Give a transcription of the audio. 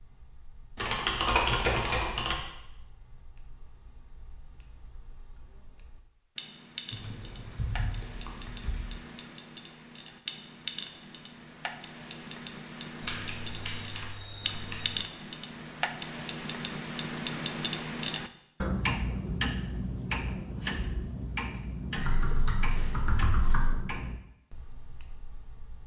(no speech)